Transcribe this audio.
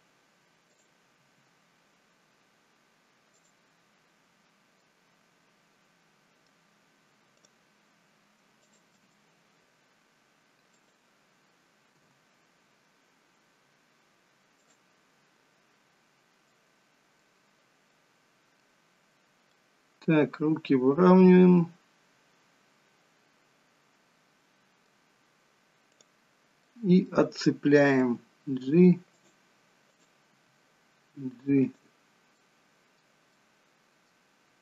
Так, руки выравниваем. И отцепляем G.